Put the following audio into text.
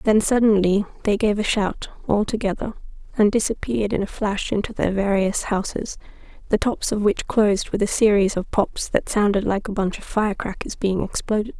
Then suddenly they gave a shout all together, and disappeared in a flash into their various houses, the tops of which closed with a series of pops that sounded like a bunch of firecrackers being exploded.